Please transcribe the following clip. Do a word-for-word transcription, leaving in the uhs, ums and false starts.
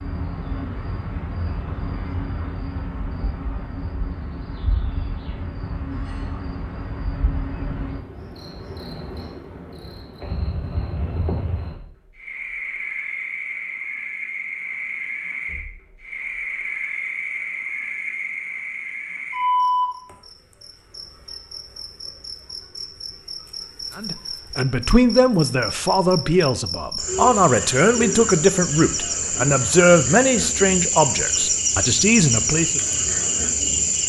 And, and between them was their father Beelzebub. On our return, we took a different route and observed many strange objects. Majesties in a place of...